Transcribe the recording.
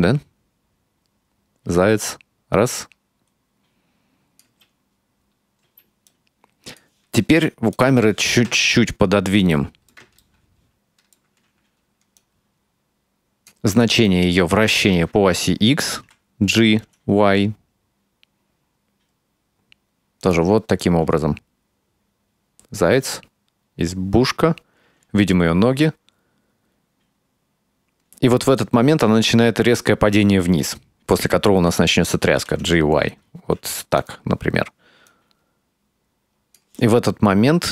Да? Заяц. Раз. Теперь у камеры чуть-чуть пододвинем значение ее вращения по оси X, G, Y. Тоже вот таким образом. Заяц, избушка, видим ее ноги. И вот в этот момент она начинает резкое падение вниз, после которого у нас начнется тряска G, Y. Вот так, например. И в этот момент